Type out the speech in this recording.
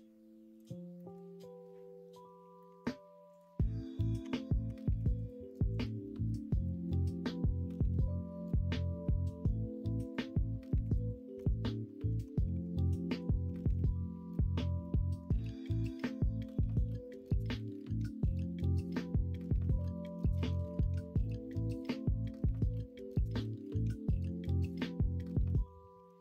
(no speech)